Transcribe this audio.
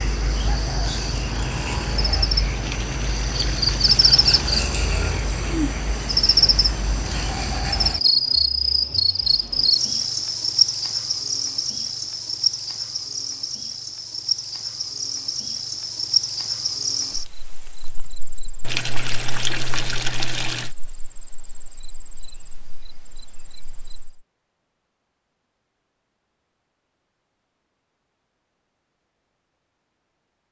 (no speech)